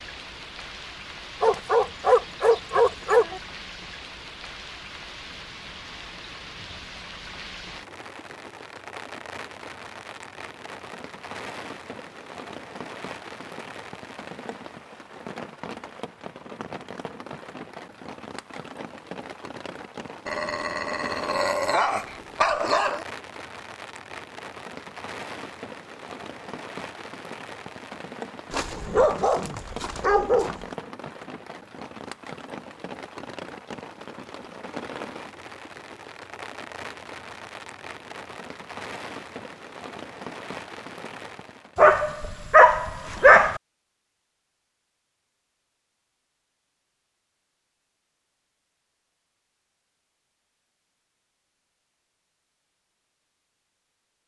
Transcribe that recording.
(no speech)